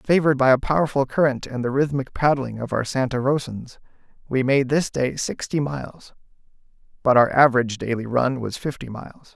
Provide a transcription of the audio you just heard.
favored by a powerful current and the rhythmic paddling of our Santa Rosans, we made this day 60 miles. But our average daily run was 50 miles.